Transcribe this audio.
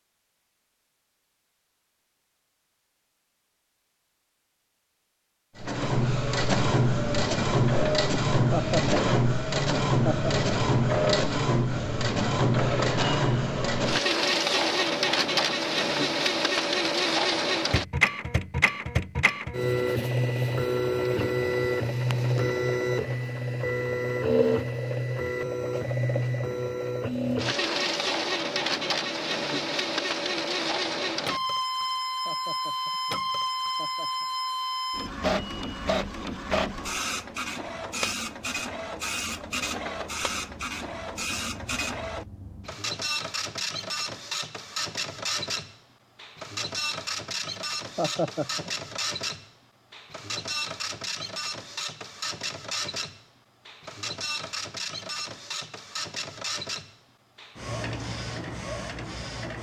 (no speech)